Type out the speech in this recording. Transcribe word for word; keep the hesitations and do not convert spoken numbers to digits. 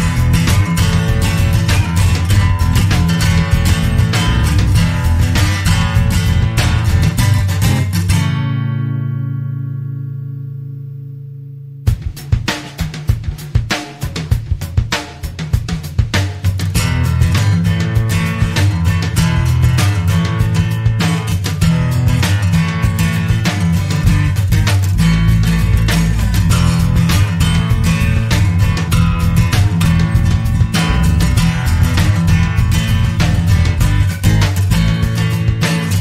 (no speech)